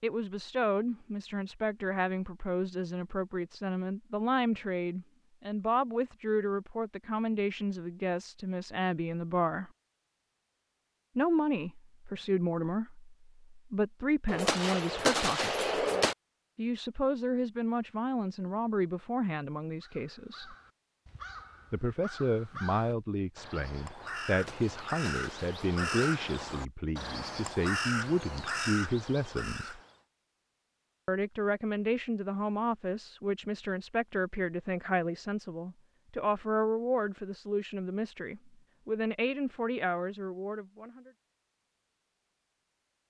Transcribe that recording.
It was bestowed, Mr. Inspector having proposed as an appropriate sentiment the lime trade, and Bob withdrew to report the commendations of the guests to Miss Abby in the bar. "No money," pursued Mortimer, "but 3 pence in one of his coat pockets. Do you suppose there has been much violence and robbery beforehand among these cases?" The professor mildly explained that His Highness had been graciously pleased to say he wouldn't do his lessons. Verdict a recommendation to the Home Office, which Mr. Inspector appeared to think highly sensible, to offer a reward for the solution of the mystery. Within 48 hours, a reward of 100...